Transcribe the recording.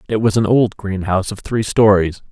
It was an old greenhouse of 3 stories.